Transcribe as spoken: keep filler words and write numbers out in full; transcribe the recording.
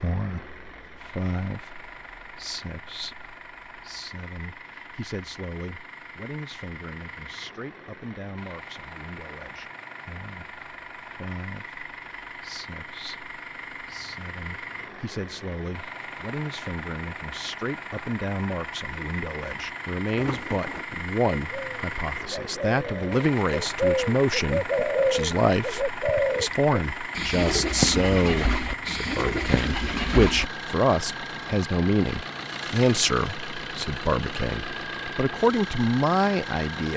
four, five, six, seven. He said slowly, wetting his finger and making straight up and down marks on the window ledge. Four, five, six, seven. He said slowly, wetting his finger and making straight up and down marks on the window ledge. There remains but one hypothesis, that of a living race to which motion, which is life, is foreign. Just so, said Barbicane, which, for us, has no meaning. Answer, said Barbicane, but according to my idea